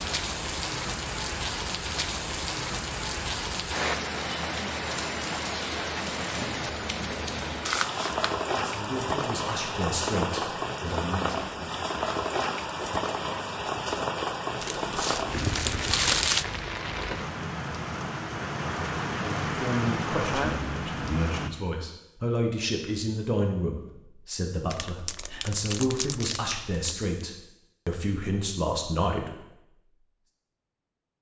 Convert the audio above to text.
The merchant's voice. "Her ladyship is in the dining room," said the butler, and Sir Wilfrid was ushered there straight. "A few hints last night."